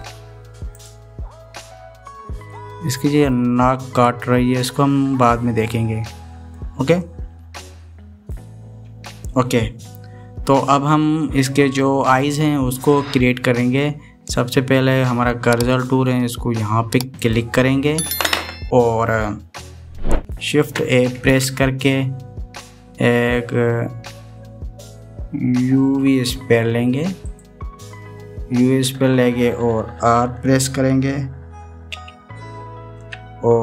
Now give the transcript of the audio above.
इसकी ये नाक काट रही है, इसको हम बाद में देखेंगे। ओके तो अब हम इसके जो आइज़ हैं उसको क्रिएट करेंगे। सबसे पहले हमारा कर्सर टूल है, इसको यहाँ पे क्लिक करेंगे और शिफ्ट ए प्रेस करके एक यूवी स्पेल लेंगे, यूवी स्पेल लेंगे और आर प्रेस करेंगे